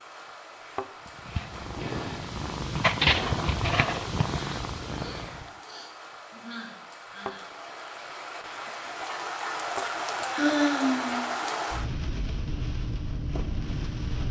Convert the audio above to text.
(no speech)